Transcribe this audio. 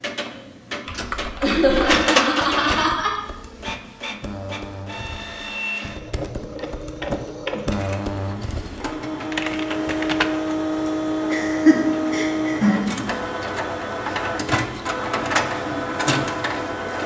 (no speech)